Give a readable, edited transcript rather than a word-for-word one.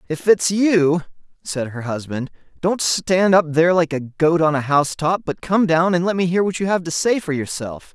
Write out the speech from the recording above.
"If it's you," said her husband, "don't stand up there like a goat on a housetop, but come down and let me hear what you have to say for yourself."